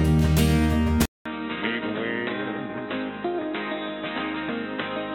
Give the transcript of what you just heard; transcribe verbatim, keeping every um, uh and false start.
(no speech)